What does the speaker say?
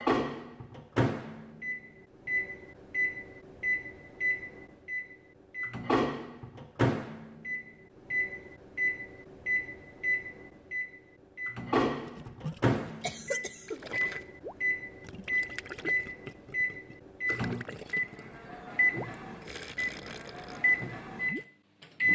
(no speech)